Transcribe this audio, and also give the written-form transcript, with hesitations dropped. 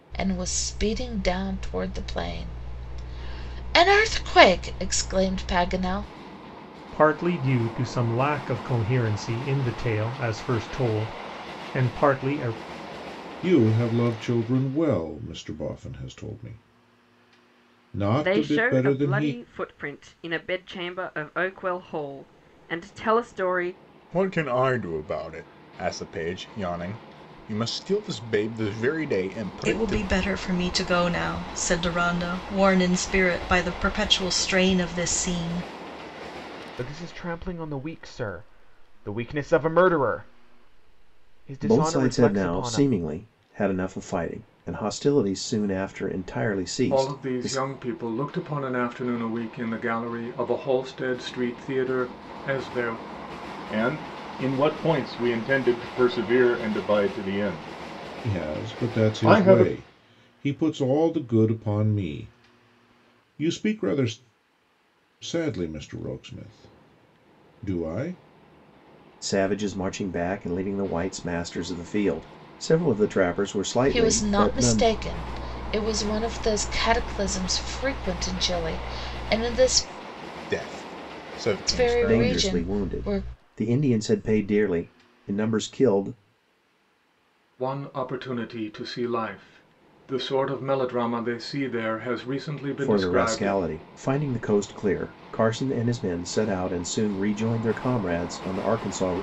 and was speeding down toward the plain. "An earthquake!" exclaimed Paganel. Partly due to some lack of coherency in the tale as first told, and partly a... You have loved children well, Mr. Boffin has told me. Not they a bit show better a than bloody footprint in a bedchamber of Oakwell Hall, and tell a story... What can I do about it? Asked the page, yawning. You must steal this babe this very day and put it will be better for me to go now, said Deronda, worn in spirit by the perpetual strain of this scene. But this is trampling on the weak, sir. The weakness of a murderer. Both sides had now, seemingly, had enough of fighting, and hostilities soon after entirely ceased. All of these young people looked upon an afternoon a week in the gallery of a Halsted Street theatre as their... And in what points we intended to persevere and abide to the end. He has, but that's his way. He puts all the good upon me. You speak rather sadly, Mr. Rokesmith. Do I? Savages marching back and leaving the whites masters of the field. Several of the trappers were slightly... He was not mistaken. It was one of those cataclysms frequent in Chile, and in this death, so very dangerously wounded. The Indians had paid dearly, in numbers killed. One opportunity to see life. The sort of melodrama they see there has recently been described. For the rascality. Finding the coast clear, Carson and his men set out and soon rejoined their comrades on the Arkansas